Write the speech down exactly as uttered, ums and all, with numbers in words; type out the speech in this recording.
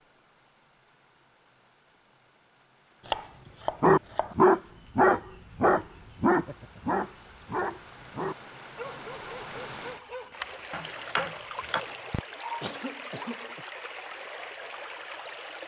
(no speech)